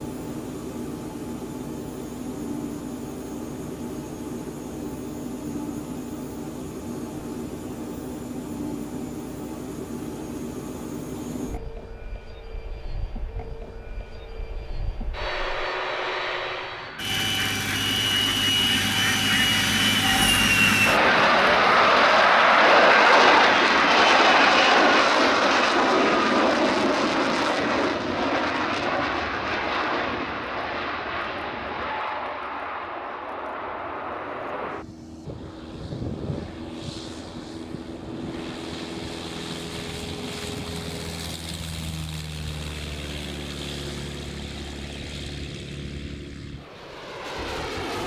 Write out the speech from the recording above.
(no speech)